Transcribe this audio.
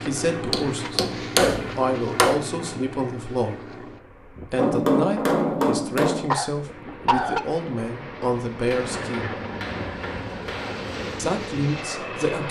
He said to Ursus, "I will also sleep on the floor." And at night he stretched himself with the old man on the bare skin. That limits the